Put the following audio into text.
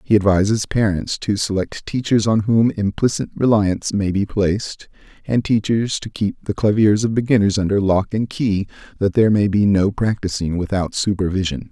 He advises parents to select teachers on whom implicit reliance may be placed, and teachers to keep the claviers of beginners under lock and key, that there may be no practicing without supervision.